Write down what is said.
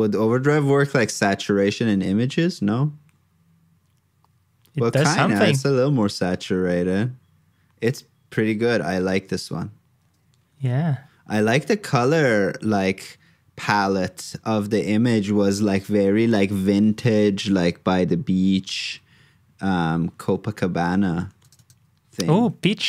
Would overdrive work like saturation in images? No. Well, kind of. It's a little more saturated. It's pretty good. I like this one. Yeah. I like the color like palette of the image was like very like vintage, like by the beach, Copacabana thing. Oh, beach